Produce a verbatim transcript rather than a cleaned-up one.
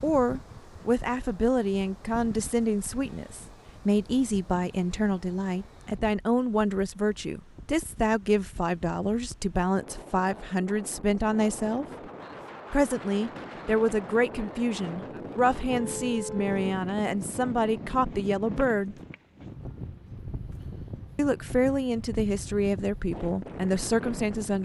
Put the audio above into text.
or with affability and condescending sweetness, made easy by internal delight at thine own wondrous virtue. Didst thou give five dollars to balance five hundred spent on thyself? Presently there was a great confusion. Rough hands seized Mariana, and somebody caught the yellow bird. We look fairly into the history of their people and the circumstances under